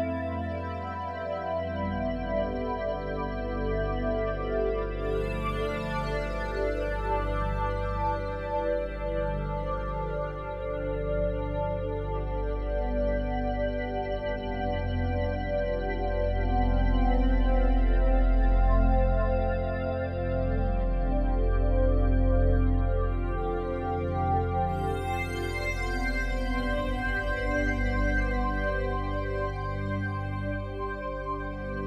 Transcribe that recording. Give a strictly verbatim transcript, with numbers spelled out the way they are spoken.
(no speech)